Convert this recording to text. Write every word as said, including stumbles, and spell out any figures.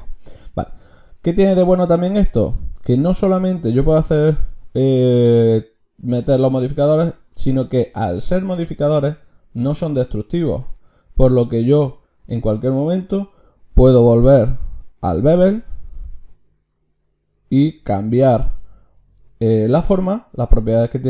Vale. ¿Qué tiene de bueno también esto? Que no solamente yo puedo hacer eh, meter los modificadores, sino que al ser modificadores no son destructivos, por lo que yo en cualquier momento puedo volver al bevel y cambiar eh, la forma, las propiedades que tiene